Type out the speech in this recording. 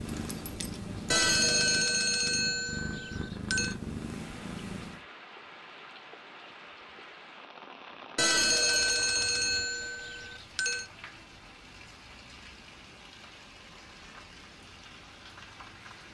(no speech)